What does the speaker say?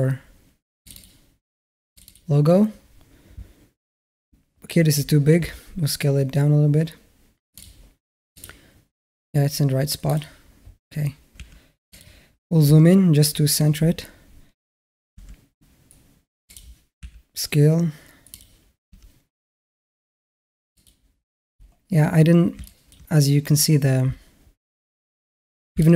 logo. Okay, this is too big. We'll scale it down a little bit. Yeah, it's in the right spot. Okay. We'll zoom in just to center it. Scale. Yeah, I didn't, as you can see, even